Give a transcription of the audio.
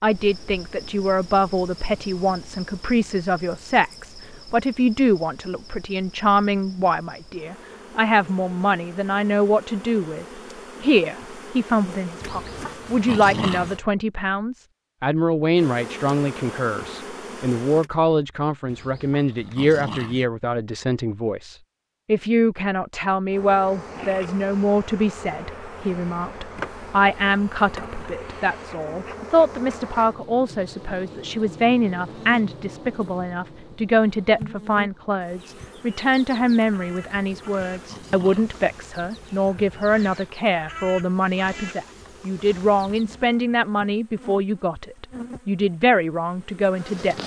I did think that you were above all the petty wants and caprices of your sex, but if you do want to look pretty and charming, why, my dear, I have more money than I know what to do with. Here, he fumbled in his pocket. Would you like another 20 pounds? Admiral Wainwright strongly concurs, and the War College Conference recommended it year after year without a dissenting voice. If you cannot tell me, well, there's no more to be said, he remarked. I am cut up a bit, that's all. I thought that Mr. Parker also supposed that she was vain enough and despicable enough to go into debt for fine clothes, returned to her memory with Annie's words. I wouldn't vex her, nor give her another care for all the money I possess. You did wrong in spending that money before you got it. You did very wrong to go into debt